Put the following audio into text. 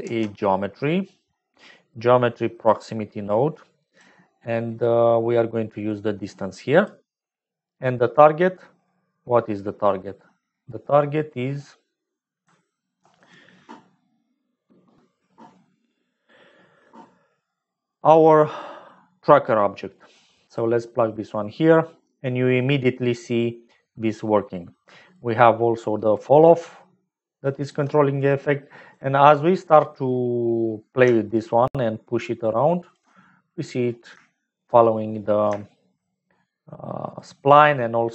a geometry proximity node, and we are going to use the distance here. And the target, what is the target? The target is our tracker object. So let's plug this one here, and you immediately see this working. We have also the fall off that is controlling the effect, and as we start to play with this one and push it around, we see it following the spline and also